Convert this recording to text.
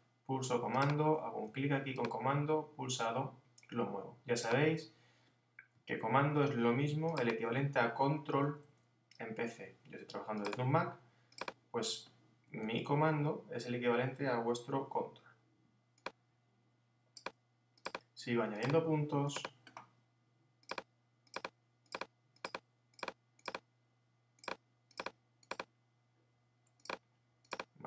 pulso comando, hago un clic aquí con comando, pulsado, lo muevo. Ya sabéis que comando es lo mismo, el equivalente a control en PC. Yo estoy trabajando desde un Mac, pues mi comando es el equivalente a vuestro control. Sigo añadiendo puntos.